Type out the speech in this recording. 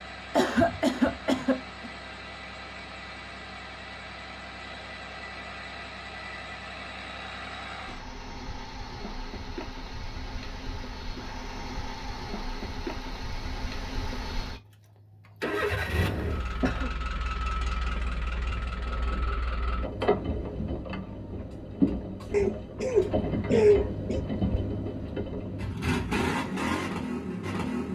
(no speech)